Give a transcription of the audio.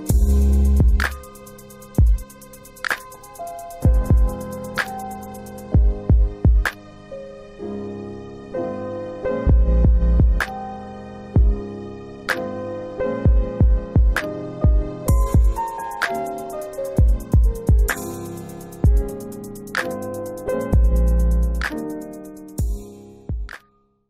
(no speech)